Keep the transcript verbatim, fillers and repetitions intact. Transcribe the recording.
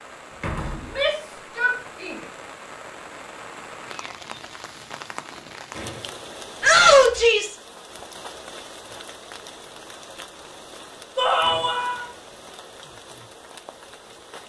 (no speech)